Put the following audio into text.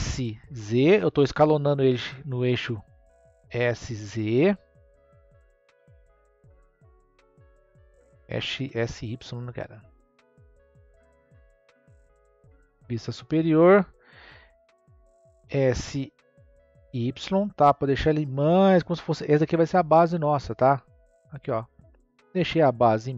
SZ, eu estou escalonando ele no eixo SZ, SY, cara. Vista superior, SY, tá? Para deixar ele mais como se fosse. Essa aqui vai ser a base nossa, tá? Aqui, ó. Deixei a base